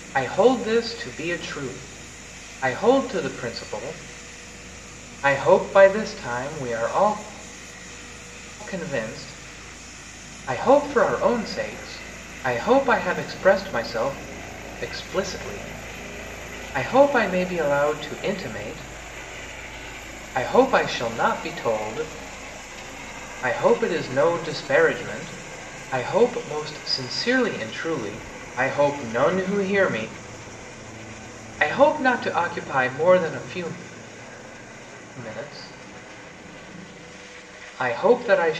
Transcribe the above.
I hold this to be a truth. I hold to the principle. I hope by this time we are all convinced. I hope for our own sakes. I hope I have expressed myself explicitly. I hope I may be allowed to intimate. I hope I shall not be told. I hope it is no disparagement. I hope most sincerely and truly. I hope none who hear me. I hope not to occupy more than a few minutes. I hope that I